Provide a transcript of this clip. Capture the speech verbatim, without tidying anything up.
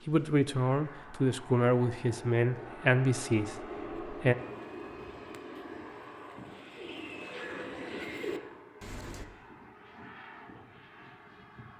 He would return to the schooner with his men and be seized. And